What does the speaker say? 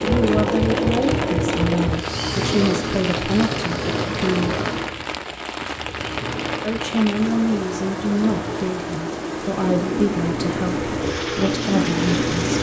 You are very brave, Miss Helena, but she has played a phantom trick with you. Approach him on your knees and do not fear him, for I will be there to help, whatever happens.